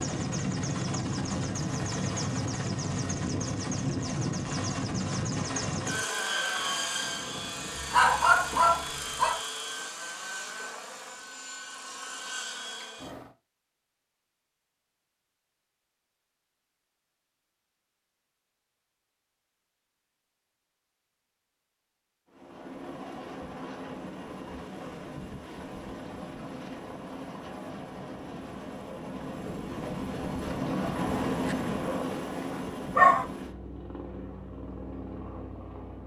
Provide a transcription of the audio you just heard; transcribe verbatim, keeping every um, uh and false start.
(no speech)